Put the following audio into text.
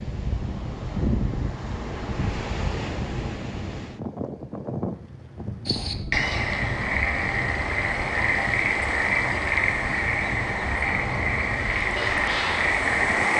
(no speech)